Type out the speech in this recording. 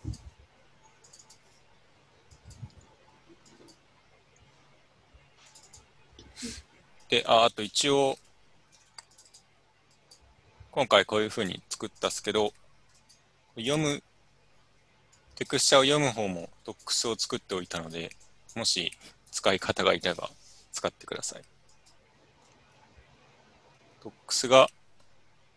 で、あと一応、今回こういうふうに作ったんですけど、テクスチャを読む方もドックスを作っておいたので、もし使い方がいれば使ってください。ドックスが